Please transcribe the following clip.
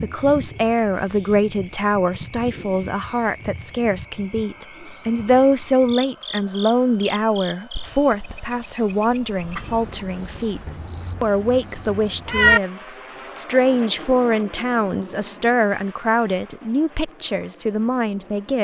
The close air of the grated tower stifles a heart that scarce can beat. And though so late and lone the hour, forth pass her wandering, faltering feet, or wake the wish to live. Strange foreign towns, astir and crowded, new pictures to the mind may give.